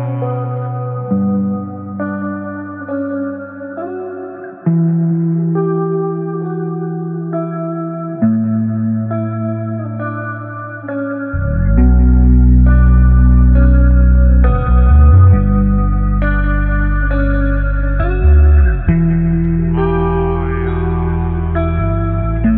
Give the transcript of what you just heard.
(no speech)